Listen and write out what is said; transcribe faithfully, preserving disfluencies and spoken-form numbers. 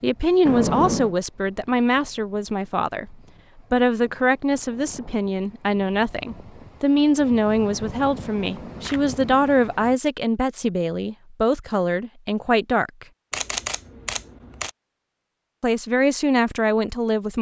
The opinion was also whispered that my master was my father, but of the correctness of this opinion I know nothing. The means of knowing was withheld from me. She was the daughter of Isaac and Betsy Bailey, both colored and quite dark. Place very soon after I went to live with